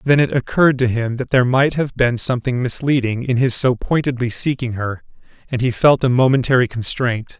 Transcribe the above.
Then it occurred to him that there might have been something misleading in his so pointedly seeking her, and he felt a momentary constraint.